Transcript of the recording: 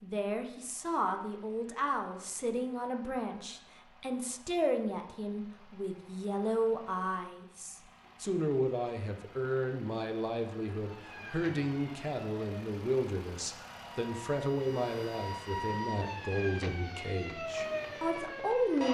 There he saw the old owl sitting on a branch and staring at him with yellow eyes. Sooner would I have earned my livelihood herding cattle in the wilderness than fret away my life within that golden cage.